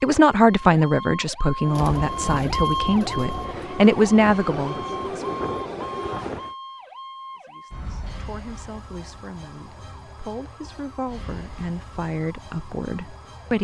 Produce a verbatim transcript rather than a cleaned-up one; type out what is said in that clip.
It was not hard to find the river just poking along that side till we came to it, and it was navigable. Tore himself loose for a moment, pulled his revolver, and fired upward.